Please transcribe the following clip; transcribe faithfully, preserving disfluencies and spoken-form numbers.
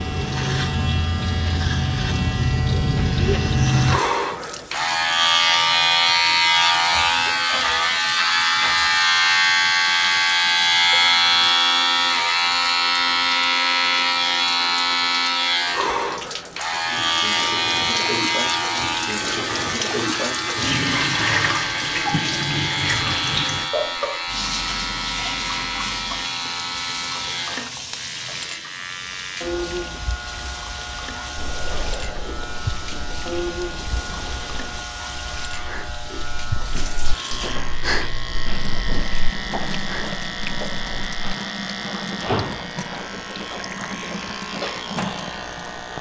(no speech)